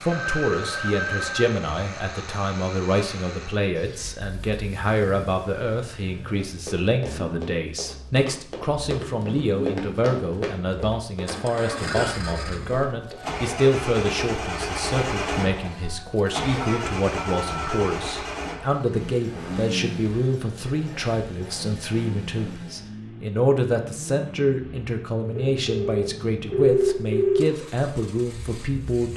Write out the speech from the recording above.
From Taurus he enters Gemini at the time of the rising of the Pleiades, and getting higher above the Earth he increases the length of the days. Next, crossing from Leo into Virgo and advancing as far as the bottom of her garment, he still further shortens his circle, making his course equal to what it was in Taurus. Under the gable there should be room for 3 triglyphs and 3 metupes, in order that the center intercolumniation by its greater width may give ample room for people